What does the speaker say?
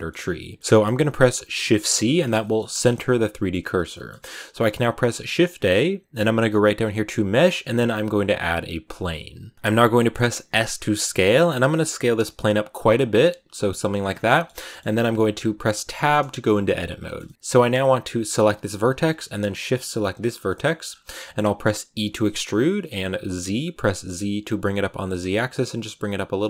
vector tree. So I'm going to press Shift-C, and that will center the 3D cursor. So I can now press Shift-A, and I'm going to go right down here to Mesh, and then I'm going to add a plane. I'm now going to press S to scale, and I'm going to scale this plane up quite a bit, so something like that. And then I'm going to press Tab to go into edit mode. So I now want to select this vertex, and then Shift select this vertex, and I'll press E to extrude, and Z, press Z to bring it up on the Z axis, and just bring it up a little